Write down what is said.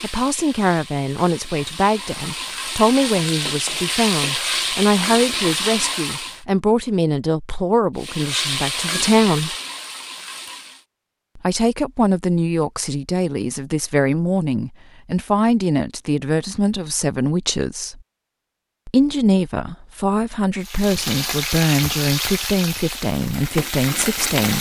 A passing caravan on its way to Baghdad told me where he was to be found, and I hurried to his rescue and brought him in a deplorable condition back to the town. I take up one of the New York City dailies of this very morning and find in it the advertisement of 7 witches. In Geneva, 500 persons were burned during 1515 and 1516